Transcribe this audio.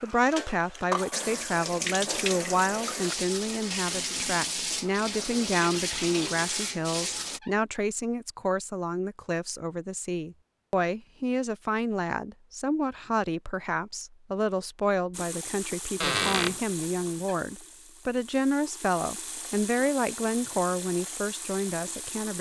The bridle path by which they traveled led through a wild and thinly inhabited tract, now dipping down between grassy hills, now tracing its course along the cliffs over the sea. Boy, he is a fine lad, somewhat haughty perhaps, a little spoiled by the country people calling him the young lord, but a generous fellow, and very like Glencore when he first joined us at Canterbury.